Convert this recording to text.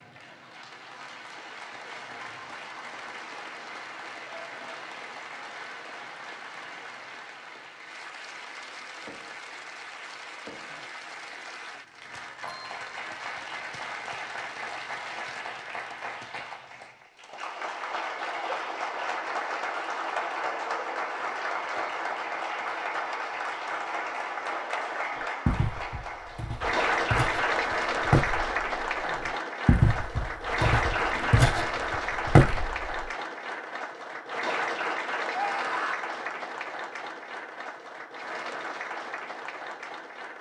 (no speech)